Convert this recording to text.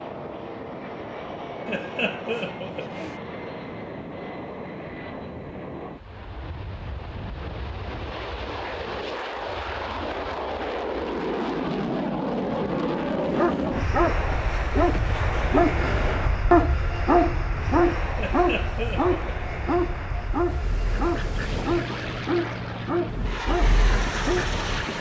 (no speech)